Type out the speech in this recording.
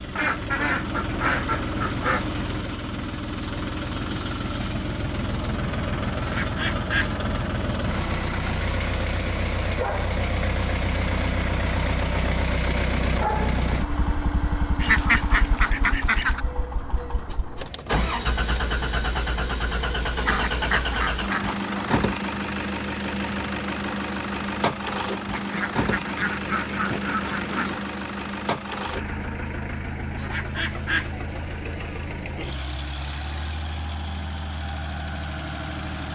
(no speech)